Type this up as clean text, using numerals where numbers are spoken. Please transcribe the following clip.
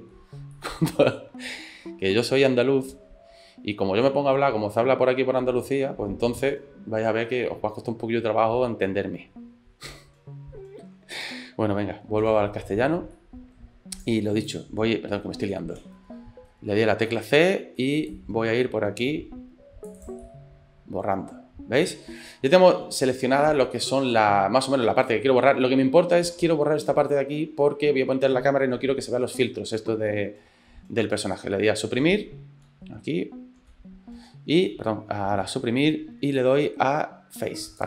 que yo soy andaluz, y como yo me pongo a hablar como se habla por aquí por Andalucía, pues entonces vais a ver que os va a costar un poquillo de trabajo entenderme. Bueno, venga, vuelvo al castellano. Y lo dicho, perdón que me estoy liando. Le di a la tecla C y voy a ir por aquí borrando. ¿Veis? Yo tengo seleccionada lo que son más o menos la parte que quiero borrar. Lo que me importa es quiero borrar esta parte de aquí porque voy a poner la cámara y no quiero que se vean los filtros estos del personaje. Le doy a suprimir, aquí, y, perdón, a suprimir y le doy a face.